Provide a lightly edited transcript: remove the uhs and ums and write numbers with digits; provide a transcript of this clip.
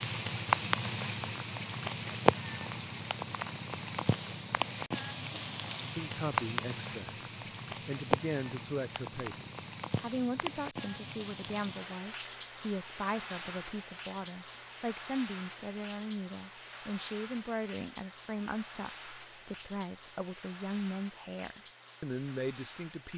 She copied extracts and began to collect her papers. Having looked about him to see where the damsel was, he espied her above a piece of water, like sunbeams threaded on a needle, in shades embroidering at a frame unstuck the threads of which were young men's hair. Women made distinct appeal